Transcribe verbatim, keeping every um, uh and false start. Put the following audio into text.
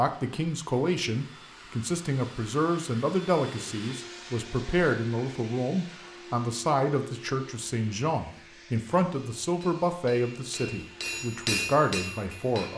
The king's collation, consisting of preserves and other delicacies, was prepared in the little room on the side of the Church of Saint Jean, in front of the silver buffet of the city, which was guarded by four